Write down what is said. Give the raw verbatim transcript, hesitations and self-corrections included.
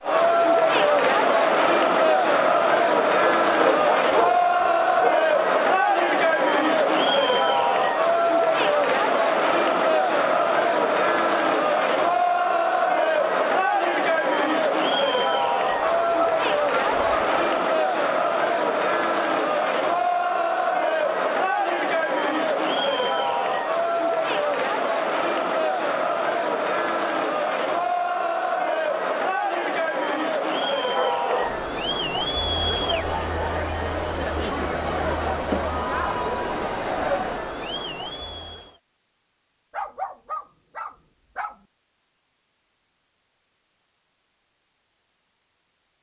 (no speech)